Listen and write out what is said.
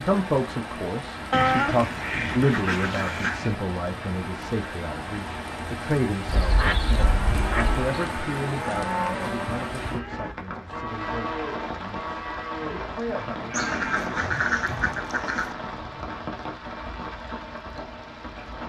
Some folks, of course, who talk glibly about the simple life when it is safely out of reach, betray themselves and forever clearly doubt every artificial excitement of civilization. Oh yeah, honey.